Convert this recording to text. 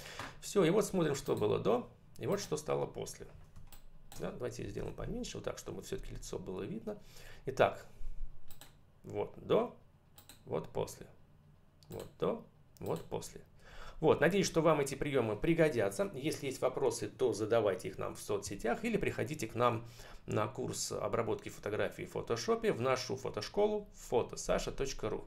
Все, и вот смотрим, что было до, и вот что стало после. Да, давайте сделаем поменьше, вот так, чтобы все-таки лицо было видно. Итак, вот до, вот после. Вот до, вот после. Вот, надеюсь, что вам эти приемы пригодятся. Если есть вопросы, то задавайте их нам в соцсетях или приходите к нам на курс обработки фотографий в фотошопе в нашу фотошколу photosasha.ru.